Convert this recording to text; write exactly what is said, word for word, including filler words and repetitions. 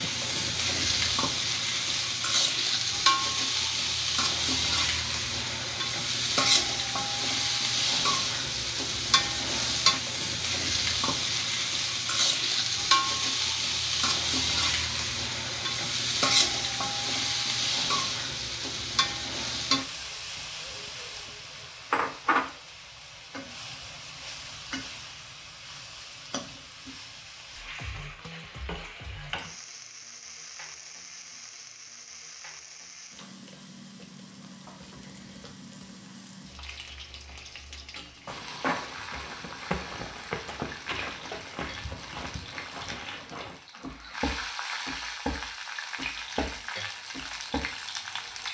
(no speech)